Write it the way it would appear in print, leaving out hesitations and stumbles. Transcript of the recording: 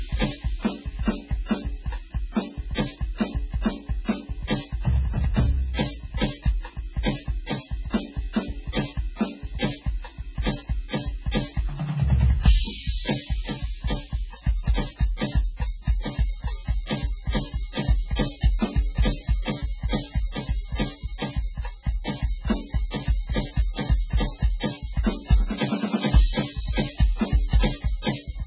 (no speech)